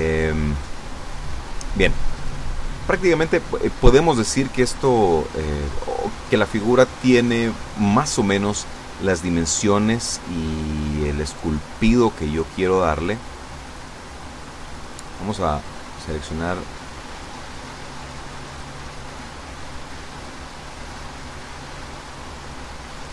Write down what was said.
Bien, prácticamente podemos decir que que la figura tiene más o menos las dimensiones y el esculpido que yo quiero darle. Vamos a seleccionar